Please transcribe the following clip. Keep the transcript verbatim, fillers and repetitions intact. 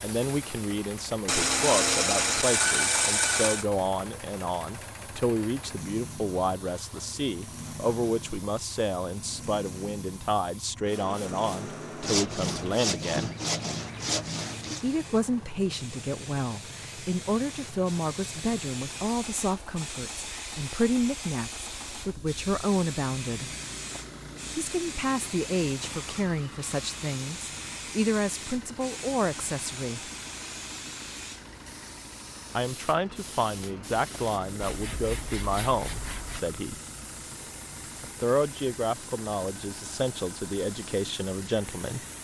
And then we can read in some of his books about the places, and so go on and on, till we reach the beautiful wide restless sea, over which we must sail in spite of wind and tide, straight on and on, till we come to land again. Edith was impatient to get well, in order to fill Margaret's bedroom with all the soft comforts and pretty knickknacks with which her own abounded. He's getting past the age for caring for such things, either as principal or accessory. I am trying to find the exact line that would go through my home, said he. A thorough geographical knowledge is essential to the education of a gentleman,